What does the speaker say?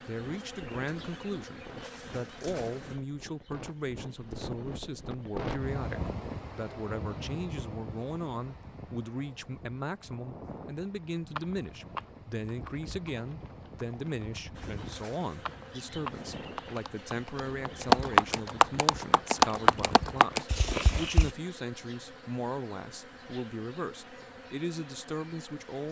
They reached the grand conclusion that all the mutual perturbations of the solar system were periodic, that whatever changes were going on would reach a maximum and then begin to diminish, then increase again, then diminish, and so on. Disturbance, like the temporary acceleration of its motion discovered by the clouds, which in a few centuries, more or less, will be reversed. It is a disturbance which